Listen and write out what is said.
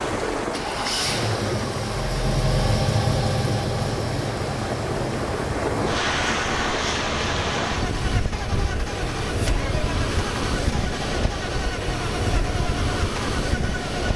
(no speech)